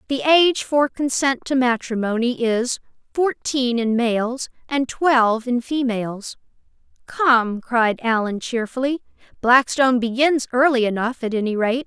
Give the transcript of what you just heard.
The age for consent to matrimony is 14 in males and 12 in females. "Come," cried Alan cheerfully. "Blackstone begins early enough, at any rate."